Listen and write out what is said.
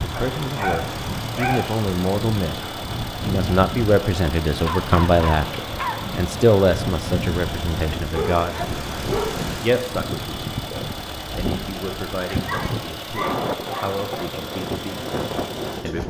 Persons worth, even if only mortal myth, must not be represented as overcome by laughter, and still less must such a representation of the gods. Yes, Socrates, and if you were providing something, how else would you see the beast?